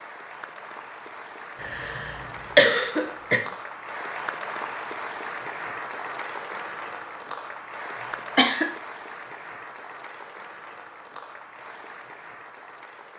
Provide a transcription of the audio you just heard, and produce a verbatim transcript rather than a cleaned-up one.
(no speech)